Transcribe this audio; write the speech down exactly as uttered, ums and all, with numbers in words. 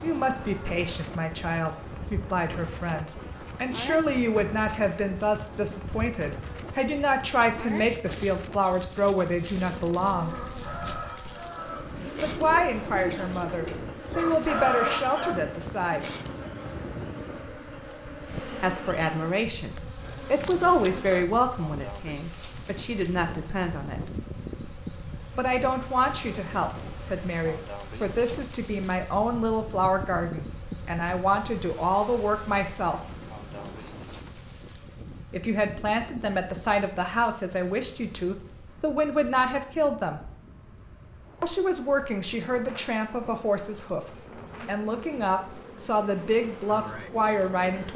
You must be patient, my child, replied her friend, and surely you would not have been thus disappointed had you not tried to make the field flowers grow where they do not belong. But why? Inquired her mother. They will be better sheltered at the side. As for admiration, it was always very welcome when it came, but she did not depend on it. But I don't want you to help, said Mary, for this is to be my own little flower garden, and I want to do all the work myself. If you had planted them at the side of the house as I wished you to, the wind would not have killed them. While she was working, she heard the tramp of a horse's hoofs, and looking up, saw the big, bluff squire riding